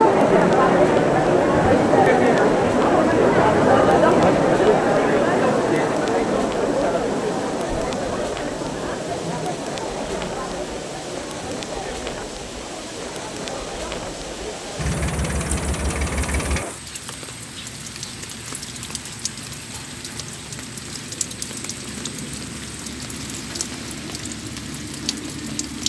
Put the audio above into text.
(no speech)